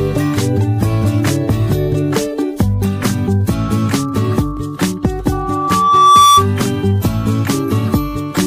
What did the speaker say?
(no speech)